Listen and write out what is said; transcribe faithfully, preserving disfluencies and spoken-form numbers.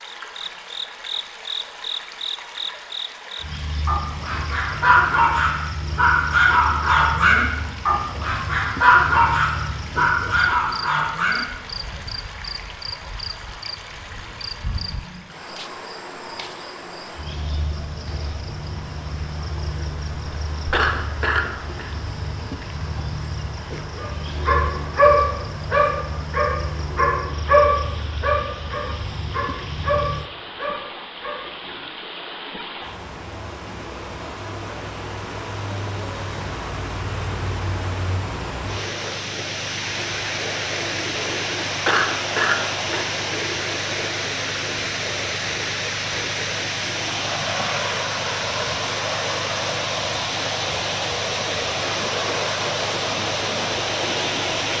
(no speech)